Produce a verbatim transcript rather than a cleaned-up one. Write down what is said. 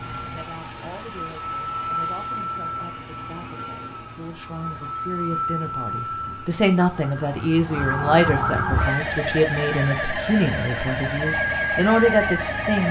had lost all the girls there and had offered himself up for sacrifice at the cool shrine of a serious dinner party, to say nothing of that easier and lighter sacrifice which he had made in a pecuniary point of view, in order that this thing